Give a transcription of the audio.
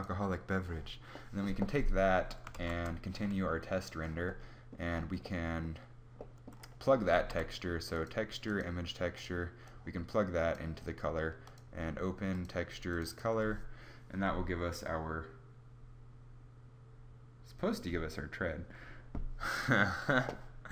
alcoholic beverage. And then we can take that and continue our test render, and we can plug that texture, so texture, image texture, we can plug that into the color and open textures color, and that will give us our, supposed to give us our tread.